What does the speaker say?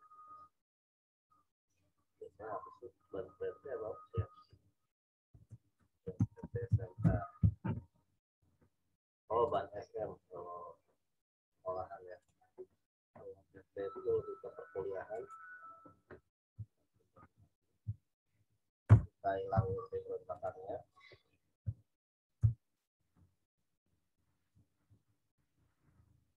Oh, ban SM kalau olahan ya. PT itu lebih ke perkuliahan. Kita hilang background bakarnya.